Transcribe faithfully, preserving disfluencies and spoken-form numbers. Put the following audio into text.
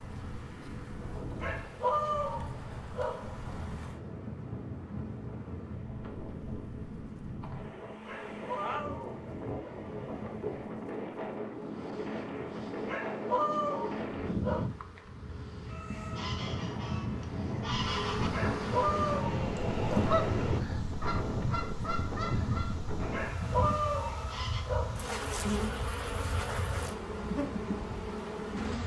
(no speech)